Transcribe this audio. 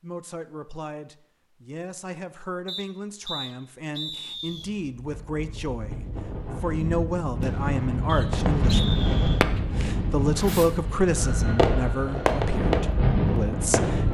Mozart replied, "Yes, I have heard of England's triumph, and indeed with great joy, for you know well that I am an arch Englishman." The little book of criticism never appeared. Blitz